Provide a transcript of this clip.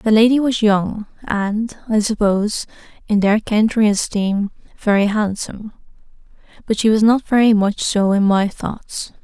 The lady was young and, I suppose, in their country esteem, very handsome, but she was not very much so in my thoughts.